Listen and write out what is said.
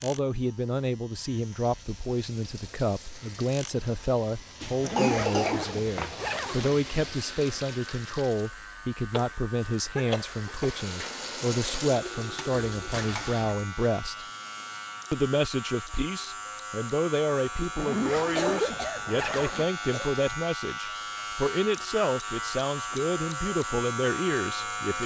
Although he had been unable to see him drop the poison into the cup, a glance at Hafela told Eomer it was there. For though he kept his face under control, he could not prevent his hands from twitching, or the sweat from starting upon his brow and breast. The message of peace, and though they are a people of warriors, yet they thanked him for that message. For in itself it sounds good and beautiful in their ears, if